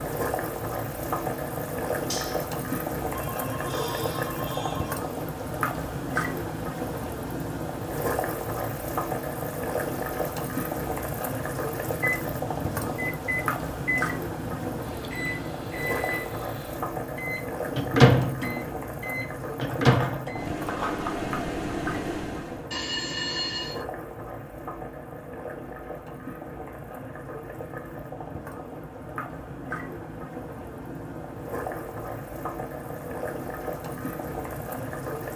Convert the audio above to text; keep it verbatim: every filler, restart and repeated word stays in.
(no speech)